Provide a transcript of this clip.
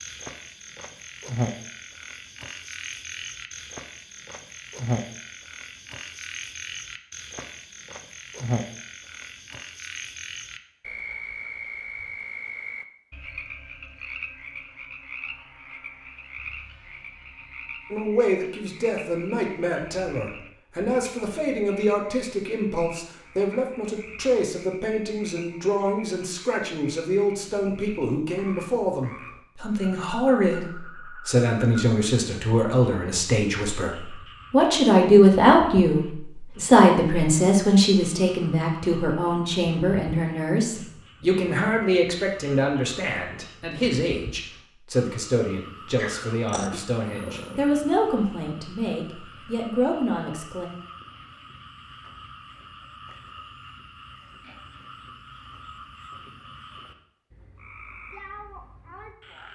In a way that gives death a nightmare terror, and as for the fading of the artistic impulse, they have left not a trace of the paintings and drawings and scratchings of the old stone people who came before them. Something horrid, said Anthony's younger sister to her elder in a stage whisper. What should I do without you? Sighed the princess when she was taken back to her own chamber and her nurse. You can hardly expect him to understand, at his age, said the custodian, jealous for the honor of Stonehenge. There was no complaint to make, yet Grognon exclaimed,